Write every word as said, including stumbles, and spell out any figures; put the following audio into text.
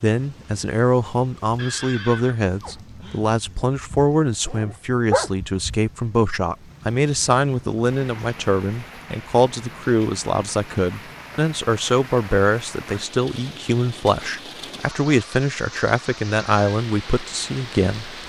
Then, as an arrow hummed ominously above their heads, the lads plunged forward and swam furiously to escape from bowshot. I made a sign with the linen of my turban, and called to the crew as loud as I could. Continents are so barbarous that they still eat human flesh. After we had finished our traffic in that island, we put to sea again,